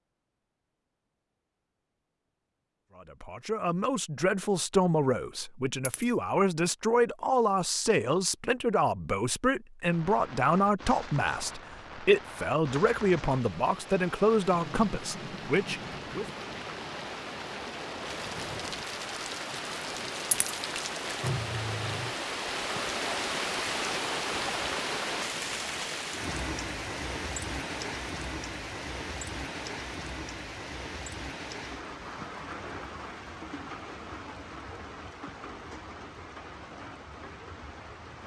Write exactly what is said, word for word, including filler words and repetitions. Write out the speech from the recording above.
For our departure, a most dreadful storm arose, which in a few hours destroyed all our sails, splintered our bowsprit, and brought down our topmast. It fell directly upon the box that enclosed our compass, which, with